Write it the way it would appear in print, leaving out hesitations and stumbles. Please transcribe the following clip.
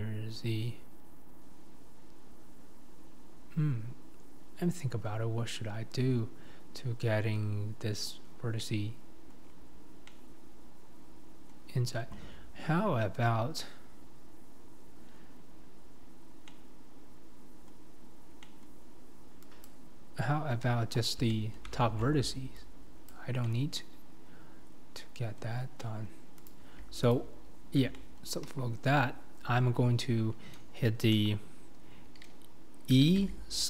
There's the and think about it. What should I do to getting this vertex inside? How about just the top vertices? I don't need to get that done. So yeah, so for that I'm going to hit the E